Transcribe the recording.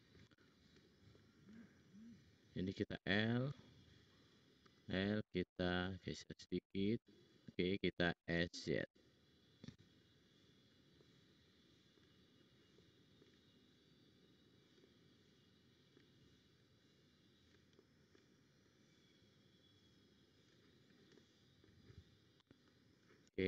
Ini kita L kita geser sedikit. Oke, kita SZ. Oke,